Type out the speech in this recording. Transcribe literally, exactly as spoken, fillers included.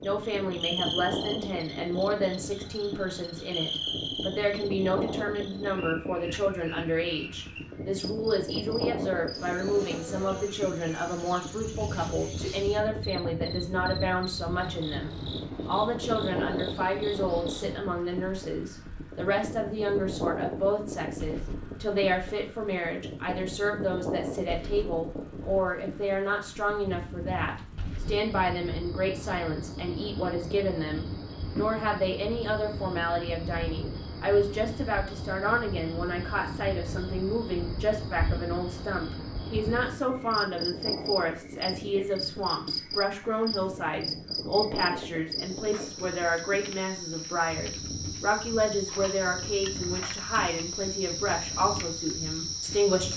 No family may have less than ten and more than sixteen persons in it, but there can be no determined number for the children under age. This rule is easily observed by removing some of the children of a more fruitful couple to any other family that does not abound so much in them. All the children under five years old sit among the nurses. The rest of the younger sort of both sexes, till they are fit for marriage, either serve those that sit at table, or, if they are not strong enough for that, stand by them in great silence and eat what is given them, nor have they any other formality of dining. I was just about to start on again when I caught sight of something moving just back of an old stump. He is not so fond of the thick forests as he is of swamps, brush-grown hillsides, old pastures, and places where there are great masses of briars. Rocky ledges where there are caves in which to hide and plenty of brush also suit him. Distinguished